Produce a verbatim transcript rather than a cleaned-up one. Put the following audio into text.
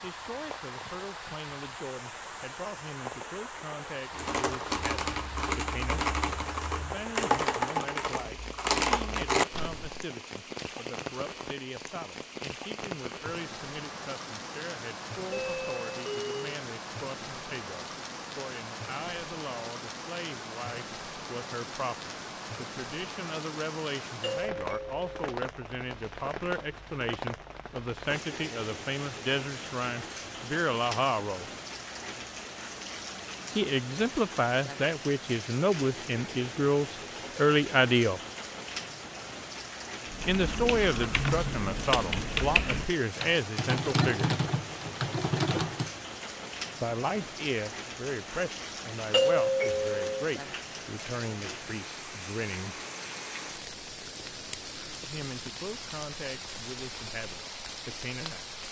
Historically, Hurdle's playing with Jordan had brought him into close contact with Adler, the painter, abandoning his nomadic life. He made a triumphant citizen of the corrupt city of Sodom. In keeping with early Semitic customs, Sarah had full authority to demand the expulsion of Hagar, for in the eye of the law, the slave wife was her property. The tradition of the revelations of Hagar also represented the popular explanation of the sanctity of the famous desert shrine Bir Lahai. He exemplifies that which is noblest in Israel's early ideal. In the story of the destruction of Sodom, Lot appears as a central figure. Thy life is very precious, and thy wealth is very great, returning the priest, grinning. Him into close contact with its inhabitants, the Canaanites.